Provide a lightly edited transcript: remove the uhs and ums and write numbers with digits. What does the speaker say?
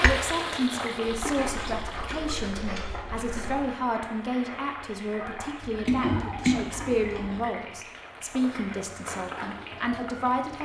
The acceptance will be a source of gratification to me, as it is very hard to engage actors who are particularly adapted to Shakespearean roles, speaking distance of them, and had divided her